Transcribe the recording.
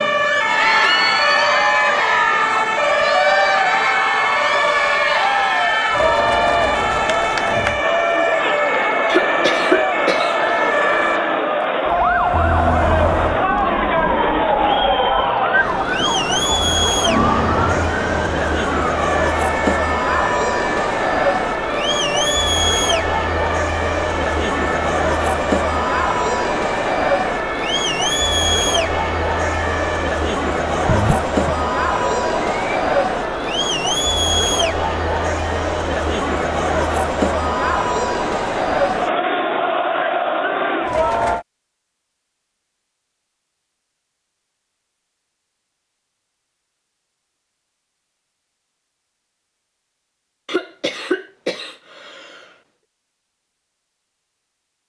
(no speech)